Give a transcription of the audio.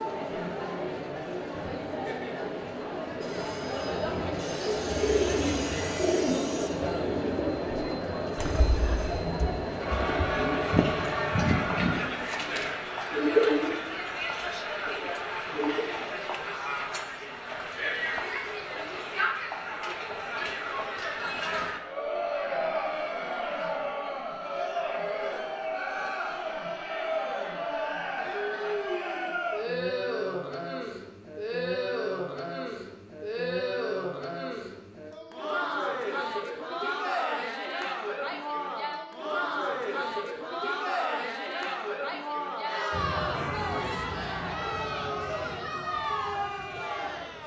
(no speech)